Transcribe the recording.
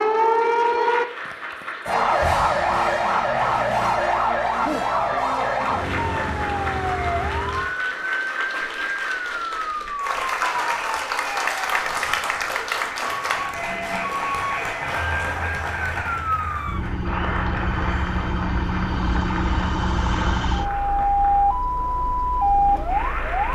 (no speech)